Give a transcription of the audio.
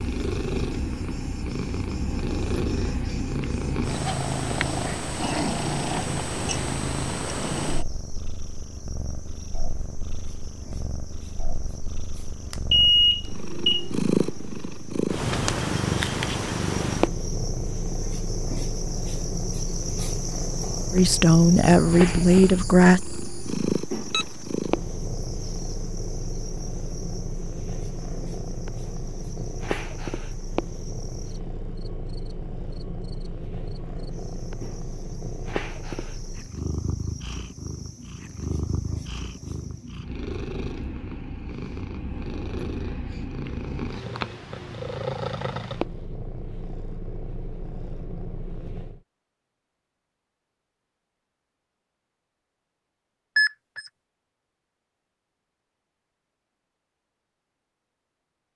Every stone, every blade of grass.